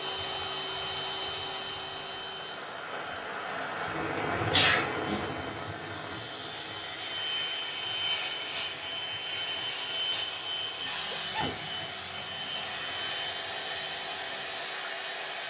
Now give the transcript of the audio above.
(no speech)